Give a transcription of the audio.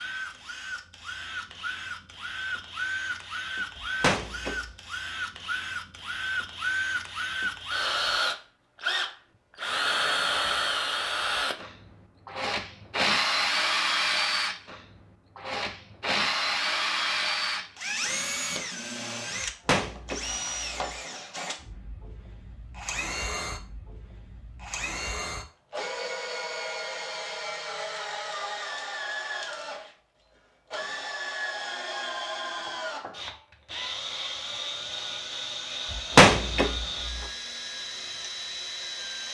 (no speech)